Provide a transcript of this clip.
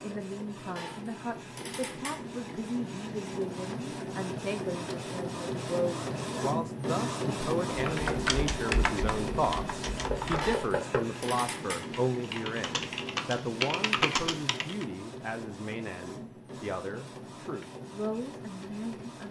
In the meantime, the cat was busy weaving woven and tangling the threads of the robe. Whilst thus the poet animates nature with his own thoughts, he differs from the philosopher only herein, that the one proposes beauty as his main end, the other, truth. Rose and